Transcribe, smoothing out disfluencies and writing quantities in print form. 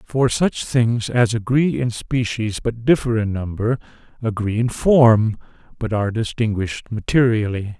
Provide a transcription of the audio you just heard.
For such things as agree in species but differ in number, agree in form, but are distinguished materially.